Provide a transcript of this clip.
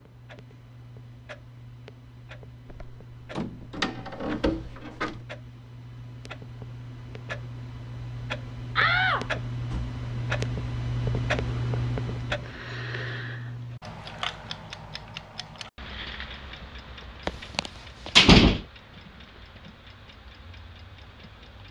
(no speech)